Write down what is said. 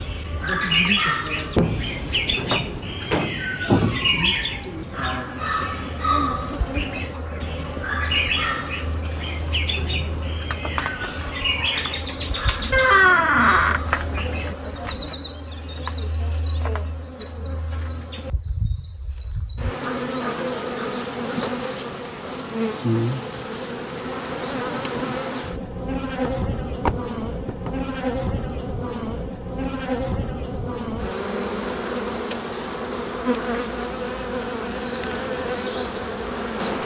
(no speech)